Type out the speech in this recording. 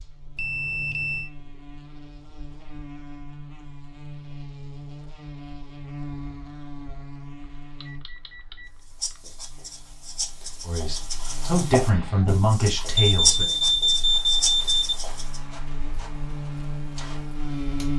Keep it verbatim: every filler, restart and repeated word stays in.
So different from the monkish tales that